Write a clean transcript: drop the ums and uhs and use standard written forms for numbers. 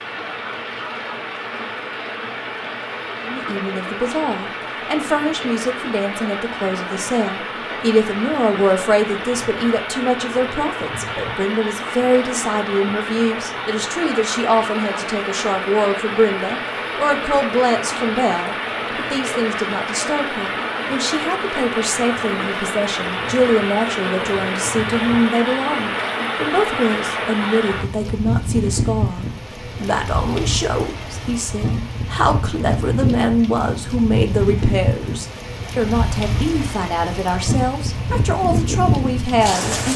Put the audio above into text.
on the evening of the bazaar, and furnished music for dancing at the close of the sale. Edith and Nora were afraid that this would eat up too much of their profits, but Brenda was very decided in her views. It is true that she often had to take a sharp word from Brenda, or a cold glance from Belle, but these things did not disturb her. When she had the papers safely in her possession, Julia naturally looked around to see to whom they belonged, but both girls admitted that they could not see the scar. "That only shows," he said, "how clever the man was who made the repairs. We're not to have any fight out of it ourselves, after all the trouble we've had."